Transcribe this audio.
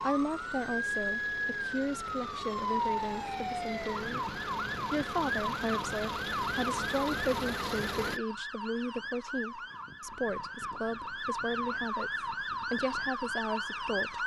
Our marked are also a curious collection of engravings of the same period. Your father, I observe, had a strong predilection for the age of Louis XIV, sport, his club, his worldly habits, and yet have his hours of thought